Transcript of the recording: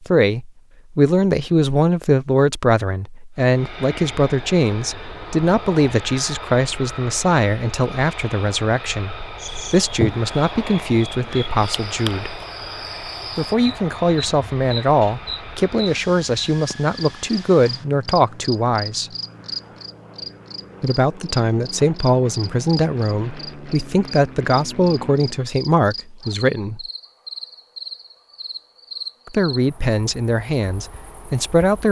3. We learn that he was one of the Lord's brethren, and, like his brother James, did not believe that Jesus Christ was the Messiah until after the resurrection. This Jude must not be confused with the Apostle Jude. Before you can call yourself a man at all, Kipling assures us you must not look too good nor talk too wise. At about the time that St. Paul was imprisoned at Rome, we think that the Gospel according to St. Mark was written. Their reed pens in their hands and spread out their